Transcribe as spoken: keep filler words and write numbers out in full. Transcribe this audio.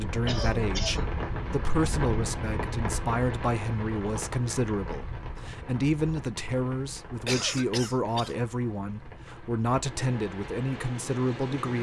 during that age, the personal respect inspired by Henry was considerable, and even the terrors with which he overawed everyone were not attended with any considerable degree